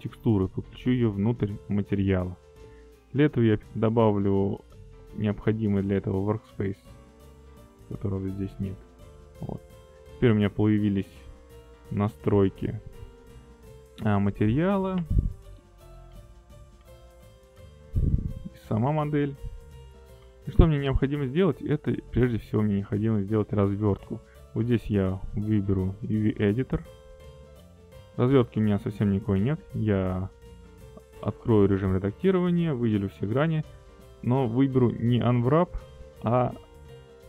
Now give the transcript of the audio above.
текстуры, подключу ее внутрь материала. Для этого я добавлю необходимый для этого workspace, которого здесь нет. Вот. Теперь у меня появились настройки материала и сама модель. И что мне необходимо сделать? Это прежде всего мне необходимо сделать развертку. Вот здесь я выберу UV Editor. Развертки у меня совсем никакой нет. Я открою режим редактирования, выделю все грани, но выберу не Unwrap, а